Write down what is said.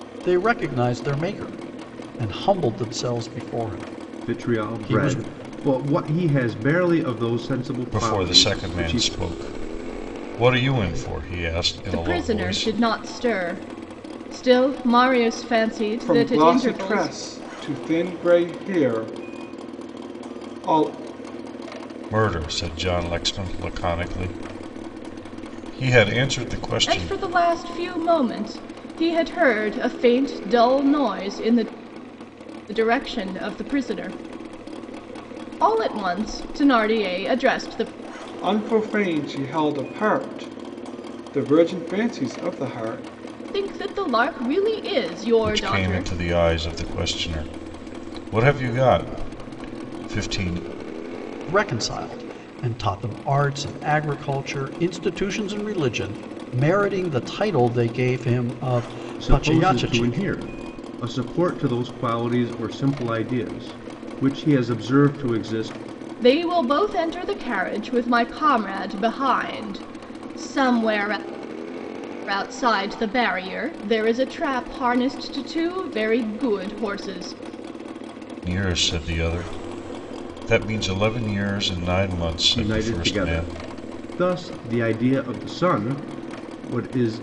They recognized their maker and humbled themselves before him. Vitriol bread. But what he has barely of those sensible qualities. Before the second man spoke. What are you in for? He asked in a low voice. The prisoners did not stir. Still, Marius fancied that at intervals... From glossy crest to thin grey hair, all... Murder, said John Lexman laconically. He had answered the question. And for the last few moments, he had heard a faint, dull noise in the direction of the prisoner. All at once, Thénardier addressed the... Unprofane she held apart the virgin fancies of the heart. Think that the lark really is your daughter? Which came into the eyes of the questioner. What have you got? 15. Reconciled, and taught them arts and agriculture, institutions and religion, meriting the title they gave him of Patriarch. To inhere, a support to those qualities or simple ideas, which he has observed to exist. They will both enter the carriage with my comrade behind. Somewhere outside the barrier, there is a trap harnessed to 2 very good horses. Years, said the other. That means 11 years and 9 months, said the first man. Thus, the idea of the son, what is